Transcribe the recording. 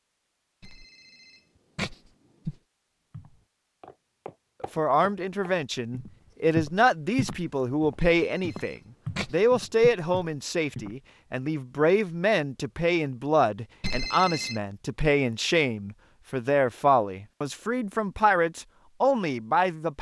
For armed intervention, it is not these people who will pay anything. They will stay at home in safety and leave brave men to pay in blood and honest men to pay in shame for their folly. Was freed from pirates only by the